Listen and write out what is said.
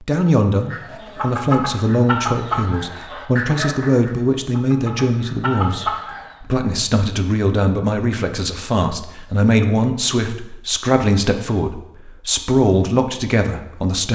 Down yonder, on the flanks of the long chalk hills, one traces the road by which they made their journey to the wars. Blackness started to reel down, but my reflexes are fast, and I made one swift, scrabbling step forward, sprawled locked together on the stone